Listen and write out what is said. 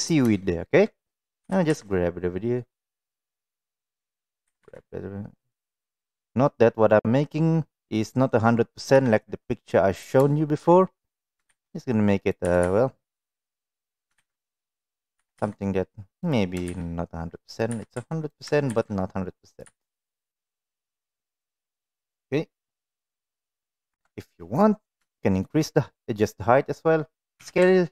seaweed there, okay? I'll just grab it over there. Note that what I'm making is not 100% like the picture I've shown you before. Just gonna make it, well, something that maybe not 100%. It's 100%, but not 100%. Okay. If you want, you can increase adjust the height as well. Scale